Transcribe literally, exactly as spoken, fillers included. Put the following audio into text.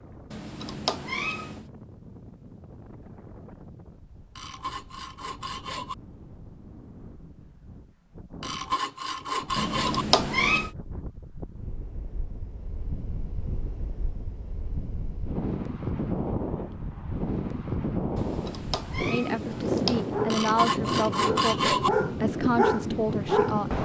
Effort to speak and allows herself to cook as conscience told her she ought.